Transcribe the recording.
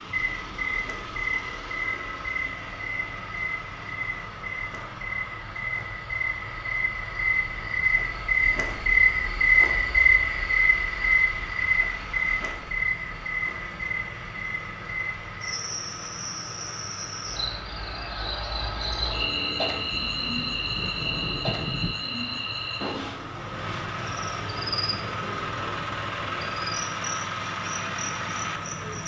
(no speech)